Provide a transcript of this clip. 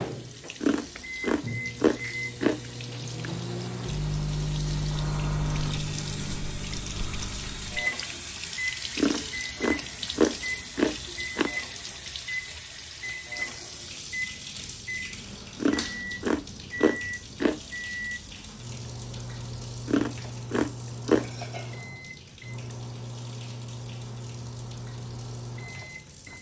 (no speech)